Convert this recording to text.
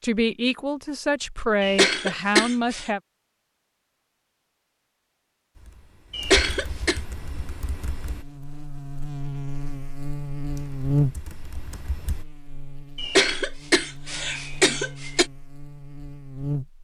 To be equal to such prey, the hound must have